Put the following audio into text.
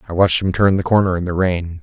I watched him turn the corner in the rain.